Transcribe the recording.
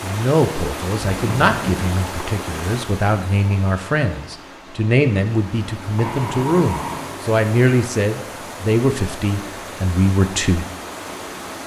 No, Porthos, I could not give him particulars without naming our friends. To name them would be to commit them to ruin, so I merely said they were 50 and we were 2.